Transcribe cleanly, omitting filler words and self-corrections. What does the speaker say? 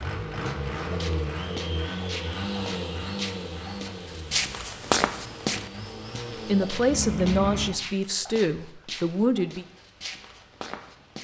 In the place of the nauseous beef stew, the wounded